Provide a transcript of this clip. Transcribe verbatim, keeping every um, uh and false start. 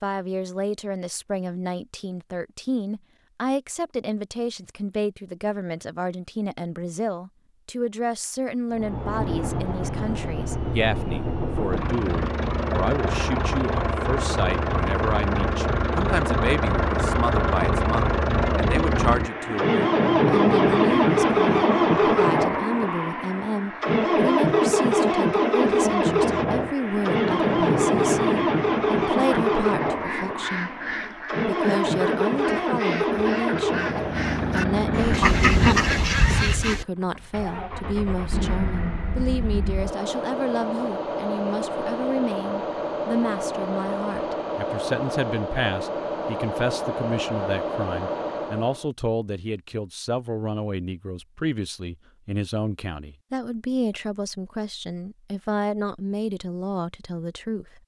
Five years later, in the spring of nineteen thirteen, I accepted invitations conveyed through the governments of Argentina and Brazil to address certain learned bodies in these countries. Gaffney, for a duel, or I will shoot you on first sight whenever I meet you. Sometimes a baby would be smothered by its mother, and they would charge it to a M M, but he never ceased to take the greatest interest in every word uttered by C C, and played her part to perfection, because she had only to follow her own nature, and that nature being C C could not fail to be most charming. Believe me, dearest, I shall ever love you, and you must forever remain the master of my heart. After sentence had been passed, he confessed the commission of that crime, and also told that he had killed several runaway Negroes previously in his own county. That would be a troublesome question if I had not made it a law to tell the truth.